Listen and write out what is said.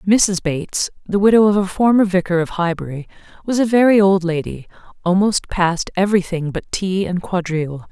Mrs. Bates, the widow of a former vicar of Highbury, was a very old lady, almost past everything but tea and quadrille,